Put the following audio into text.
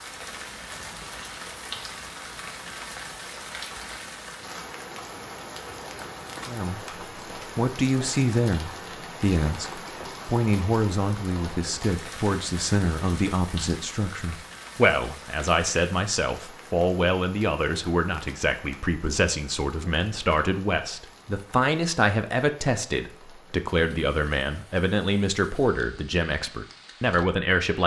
What do you see there? He asked, pointing horizontally with his stick towards the center of the opposite structure. Well, as I said myself, Falwell and the others, who were not exactly prepossessing sort of men, started west. The finest I have ever tested, declared the other man, evidently Mr. Porter, the gem expert. Never with an airship like